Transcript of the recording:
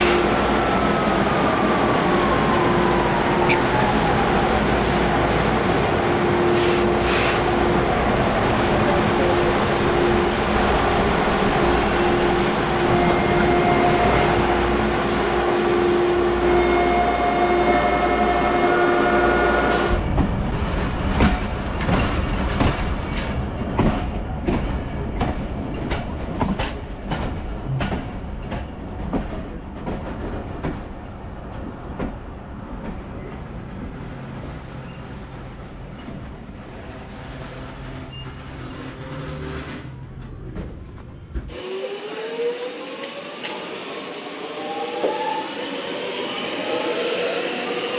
(no speech)